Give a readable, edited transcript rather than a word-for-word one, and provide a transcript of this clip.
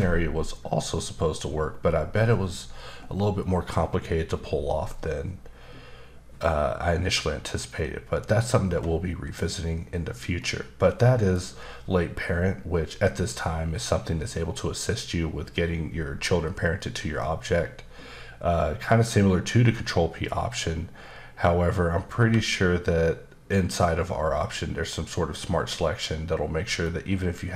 area was also supposed to work, but I bet it was a little bit more complicated to pull off than I initially anticipated. But that's something that we'll be revisiting in the future. But that is Late Parent, which at this time is something that's able to assist you with getting your children parented to your object. Kind of similar to the Control P option. However, I'm pretty sure that inside of our option, there's some sort of smart selection that'll make sure that even if you